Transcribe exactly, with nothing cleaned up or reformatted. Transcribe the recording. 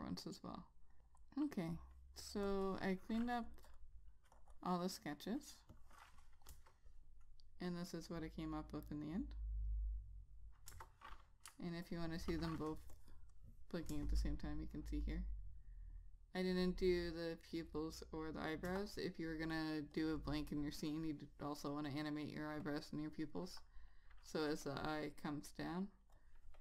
ones as well. Okay, so I cleaned up all the sketches, and this is what I came up with in the end. And if you want to see them both blinking at the same time, you can see here. I didn't do the pupils or the eyebrows. If you were gonna do a blank in your scene, you'd also want to animate your eyebrows and your pupils. So as the eye comes down,